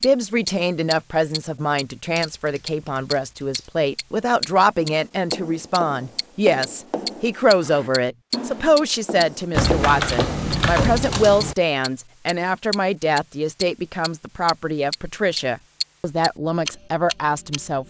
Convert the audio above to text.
Dibs retained enough presence of mind to transfer the capon breast to his plate without dropping it and to respond, "Yes." He crows over it. "Suppose," she said to Mr. Watson, "my present will stands, and after my death the estate becomes the property of Patricia." Was that Lummox ever asked himself